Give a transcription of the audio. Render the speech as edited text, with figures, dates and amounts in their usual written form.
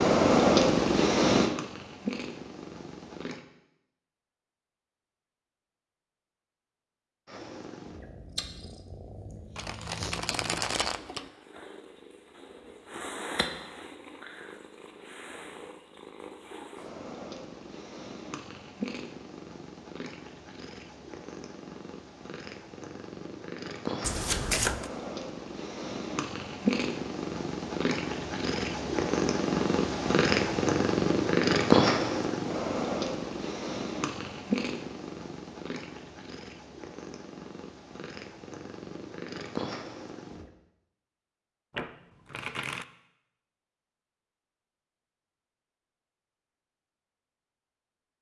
(no speech)